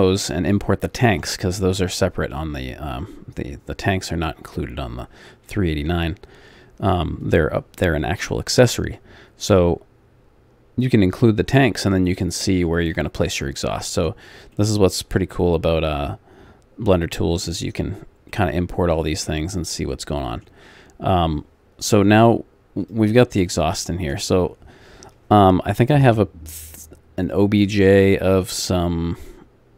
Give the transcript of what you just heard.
those and import the tanks, because those are separate on the tanks are not included on the 389. They're an actual accessory. So you can include the tanks, and then you can see where you're going to place your exhaust. So this is what's pretty cool about Blender Tools, is you can kind of import all these things and see what's going on. So now we've got the exhaust in here. So I think I have an OBJ of some